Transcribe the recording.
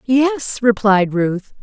"Yes," replied Ruth.